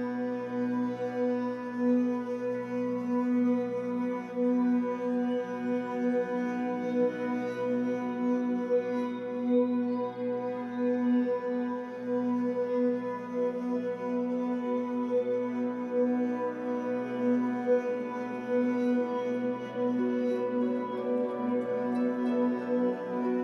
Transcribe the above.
(no speech)